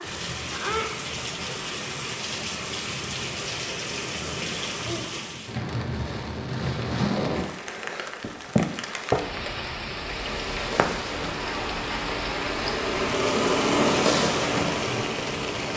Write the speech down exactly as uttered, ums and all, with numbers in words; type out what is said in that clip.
(no speech)